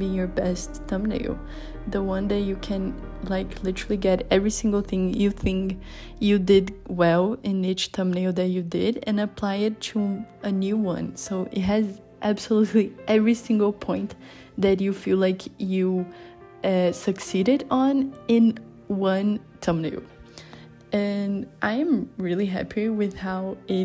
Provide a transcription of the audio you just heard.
your best thumbnail, the one that you can like literally get every single thing you think you did well in each thumbnail that you did and apply it to a new one. So it has absolutely every single point that you feel like you succeeded on in one thumbnail. And I am really happy with how it